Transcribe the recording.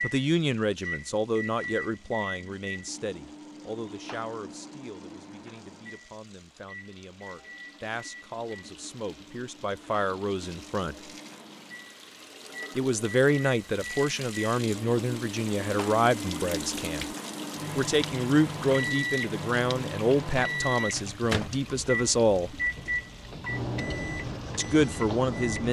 But the Union regiments, although not yet replying, remained steady, although the shower of steel that was beginning to beat upon them found many a mark. Vast columns of smoke pierced by fire rose in front. It was the very night that a portion of the Army of Northern Virginia had arrived in Bragg's camp. We're taking root, grown deep into the ground, and old Pap Thomas has grown deepest of us all. It's good for one of his men